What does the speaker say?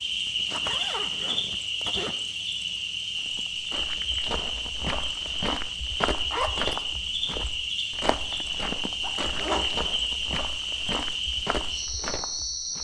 (no speech)